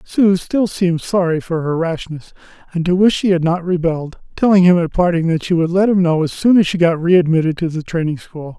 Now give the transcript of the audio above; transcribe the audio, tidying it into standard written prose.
Sue still seemed sorry for her rashness, and to wish she had not rebelled, telling him at parting that she would let him know as soon as she got readmitted to the training school.